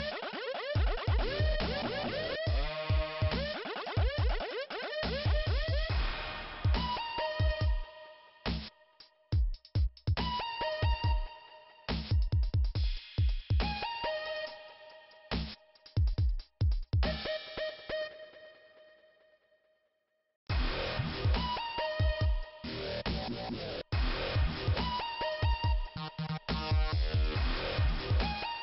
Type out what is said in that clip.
(no speech)